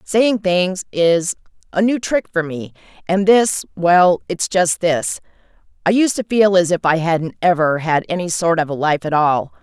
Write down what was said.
Saying things is a new trick for me. And this, well, it's just this. I used to feel as if I hadn't ever had any sort of a life at all.